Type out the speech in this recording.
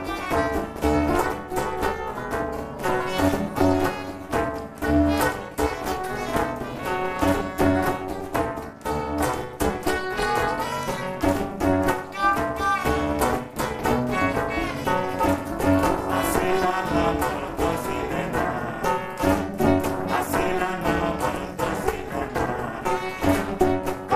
(no speech)